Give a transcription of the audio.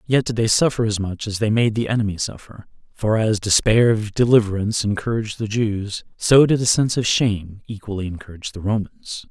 Yet did they suffer as much as they made the enemy suffer. For as despair of deliverance encouraged the Jews, so did a sense of shame equally encourage the Romans.